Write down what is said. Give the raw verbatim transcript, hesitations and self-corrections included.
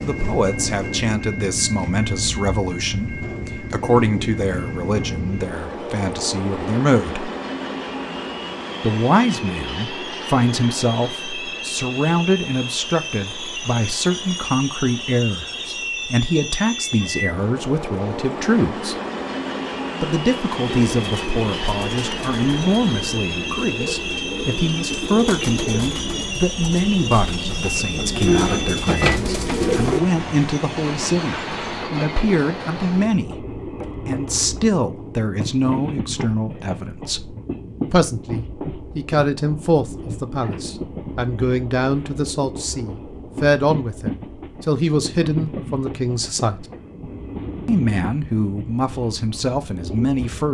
The poets have chanted this momentous revolution according to their religion, their fantasy, or their mood. The wise man finds himself surrounded and obstructed by certain concrete errors, and he attacks these errors with relative truths. But the difficulties of the poor apologist are enormously increased if he must further contend that many bodies of the saints came out of their graves and went into the holy city and appeared unto many, and still there is no external evidence. Presently he carried him forth of the palace, and going down to the salt sea, fared on with him, till he was hidden from the king's sight. A man who muffles himself in his many furs